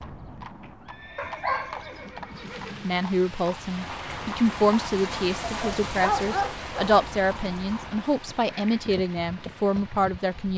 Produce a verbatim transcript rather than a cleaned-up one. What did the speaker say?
Men who repulse him. He conforms to the taste of his oppressors, adopts their opinions, and hopes by imitating them to form a part of their community.